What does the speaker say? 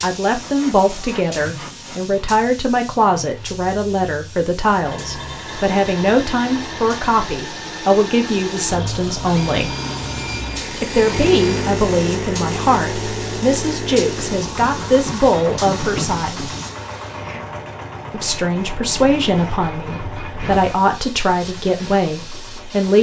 I'd left them both together, and retired to my closet to write a letter for the Tiles, but having no time for a copy, I will give you the substance only. If there be, I believe in my heart, Mrs. Jewkes has got this bull of her sight of strange persuasion upon me, that I ought to try to get way, and leave